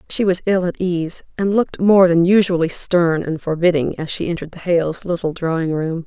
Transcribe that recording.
She was ill at ease, and looked more than usually stern and forbidding as she entered the Hales' little drawing-room.